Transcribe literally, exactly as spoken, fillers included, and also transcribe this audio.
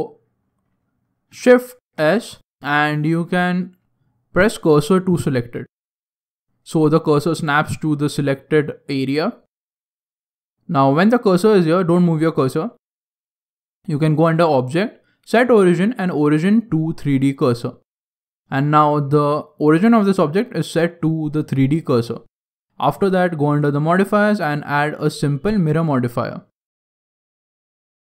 Shift S and you can press cursor to select it. So the cursor snaps to the selected area. Now when the cursor is here, don't move your cursor. You can go under Object, Set Origin and Origin to three D Cursor. And now the origin of this object is set to the three D cursor. After that, go under the modifiers and add a simple mirror modifier.